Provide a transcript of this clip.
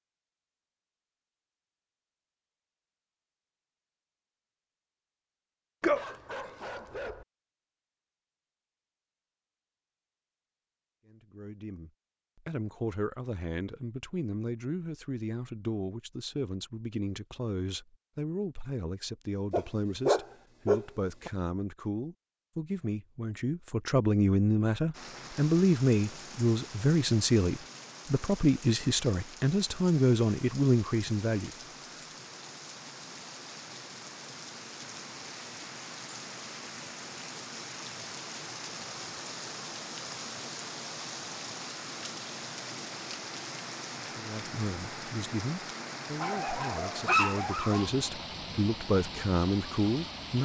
Go! Began to grow dim. Adam caught her other hand, and between them they drew her through the outer door which the servants were beginning to close. They were all pale except the old diplomatist, who looked both calm and cool. "Forgive me, won't you, for troubling you in the matter? And believe me, yours very sincerely. The property is historic, and as time goes on it will increase in value." Was given. They were all pale except the old diplomatist, who looked both calm and cool.